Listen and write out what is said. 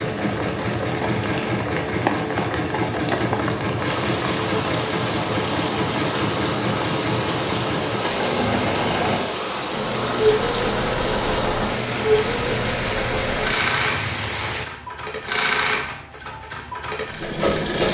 (no speech)